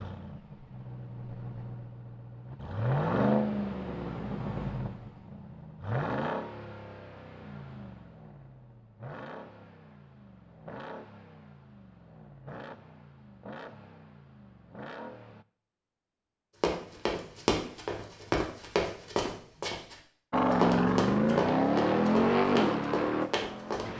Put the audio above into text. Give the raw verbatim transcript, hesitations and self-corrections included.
(no speech)